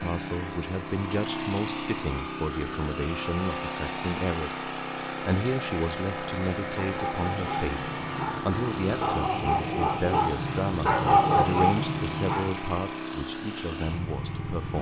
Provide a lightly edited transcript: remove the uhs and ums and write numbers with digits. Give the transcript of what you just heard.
castle would have been judged most fitting for the accommodation of the Saxon heiress, and here she was left to meditate upon her fate, until the actors in this nefarious drama had arranged the several parts which each of them was to perform.